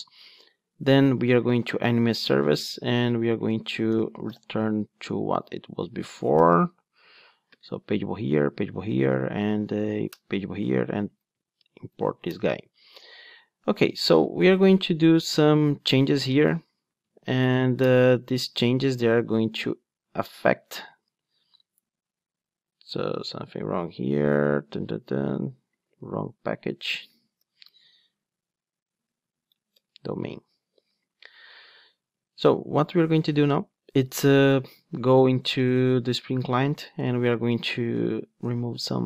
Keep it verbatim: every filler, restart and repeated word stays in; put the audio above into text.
Then we are going to animate service, and we are going to return to what it was before. So pageable here, pageable here, and uh, pageable here, and import this guy. Okay, so we are going to do some changes here, and uh, these changes, they are going to affect. So something wrong here, dun, dun, dun. Wrong package, domain. So what we're going to do now, it's uh, go into the Spring Client, and we are going to remove some